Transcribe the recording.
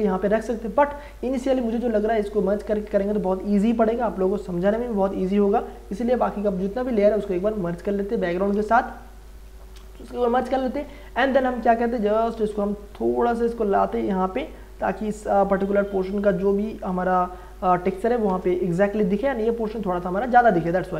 यहाँ पे रख सकते हैं, बट इनिशियली मुझे जो लग रहा है इसको मर्ज करके करेंगे तो बहुत ईजी पड़ेगा, आप लोगों को समझाने में भी बहुत ईजी होगा, इसलिए बाकी का जितना भी लेयर है उसको एक बार मर्ज कर लेते हैं बैकग्राउंड के साथ, उसको मर्ज कर लेते हैं। एंड देन हम क्या कहते हैं, जस्ट इसको हम थोड़ा सा इसको लाते हैं यहाँ पे, ताकि इस पर्टिकुलर पोर्शन का जो भी हमारा टेक्सचर है वहाँ पे एग्जैक्टली दिखे, यानी ये पोर्शन थोड़ा सा हमारा ज़्यादा दिखे, दैट्स वाई।